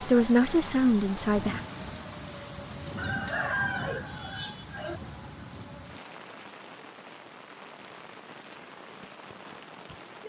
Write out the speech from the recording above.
There was not a sound inside the house.